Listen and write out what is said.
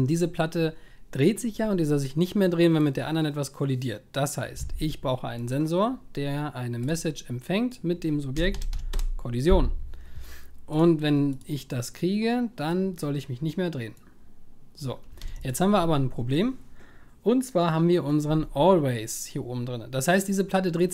Diese Platte dreht sich ja und die soll sich nicht mehr drehen, wenn mit der anderen etwas kollidiert. Das heißt, ich brauche einen Sensor, der eine Message empfängt mit dem Subjekt Kollision. Und wenn ich das kriege, dann soll ich mich nicht mehr drehen. So, jetzt haben wir aber ein Problem. Und zwar haben wir unseren Always hier oben drin. Das heißt, diese Platte dreht